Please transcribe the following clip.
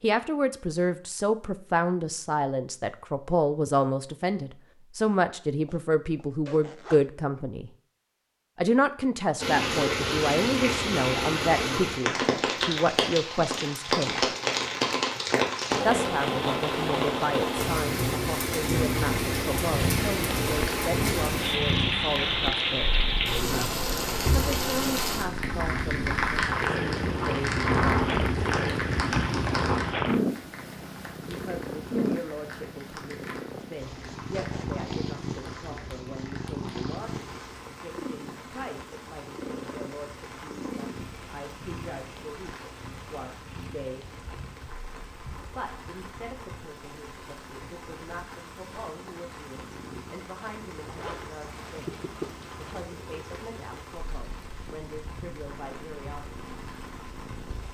He afterwards preserved so profound a silence that Cropole was almost offended. So much did he prefer people who were good company. I do not contest that point with you. I only wish to know, on that quickly, to what your questions tend. Thus founded and recommended by its signs and posture, you and Master Cropole told me to go steadily on board to solid prosperity. But the journey passed far from the You perfectly hear your lordship and community to spin. Yesterday I did not think proper when you came to watch. Christ, it might have been your lordship. I prejudged the week was today. But instead of the person who was expected, this was Master Cropole who was here, and behind him is Master Space, the pleasant face of Madame Cropole, rendered trivial by curiosity.